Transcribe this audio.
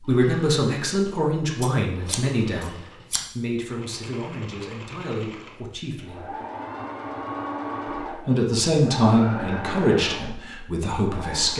We remember some excellent orange wine at Manydown, made from civil oranges entirely or chiefly. And at the same time encouraged him with the hope of escape.